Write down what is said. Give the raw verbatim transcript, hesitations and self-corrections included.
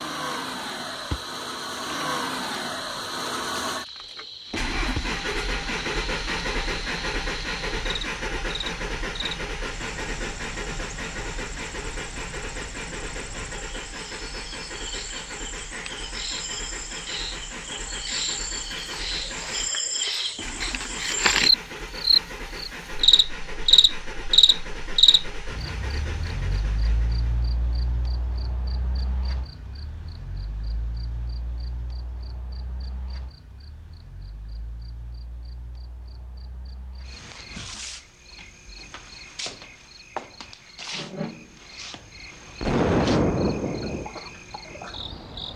(no speech)